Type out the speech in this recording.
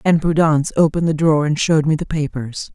and Prudence opened the drawer and showed me the papers.